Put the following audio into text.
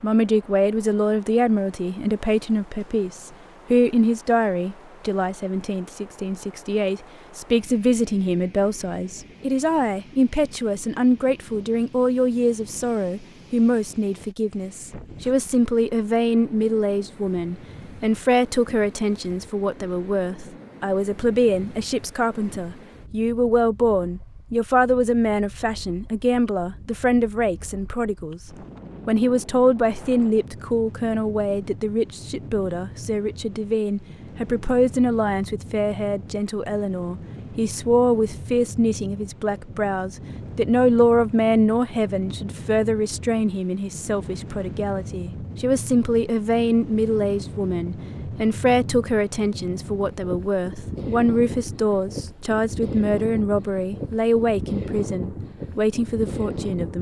Marmaduke Wade was a Lord of the Admiralty and a patron of Pepys, who, in his diary, July 17, 1668, speaks of visiting him at Belsize. "It is I, impetuous and ungrateful during all your years of sorrow, who most need forgiveness." She was simply a vain, middle-aged woman, and Frere took her attentions for what they were worth. "I was a plebeian, a ship's carpenter. You were well born. Your father was a man of fashion, a gambler, the friend of rakes and prodigals." When he was told by thin-lipped, cool Colonel Wade that the rich shipbuilder, Sir Richard Devine, had proposed an alliance with fair-haired, gentle Eleanor, he swore with fierce knitting of his black brows that no law of man nor heaven should further restrain him in his selfish prodigality. She was simply a vain, middle-aged woman, and Frere took her attentions for what they were worth. One Rufus Dawes, charged with murder and robbery, lay awake in prison, waiting for the fortune of the